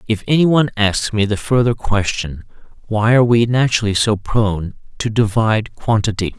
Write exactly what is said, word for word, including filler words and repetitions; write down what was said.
If anyone asks me the further question, why are we naturally so prone to divide quantity?